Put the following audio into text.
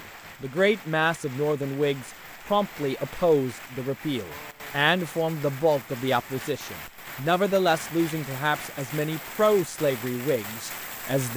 The great mass of Northern Whigs promptly opposed the repeal, and formed the bulk of the opposition, nevertheless losing perhaps as many pro-slavery Whigs as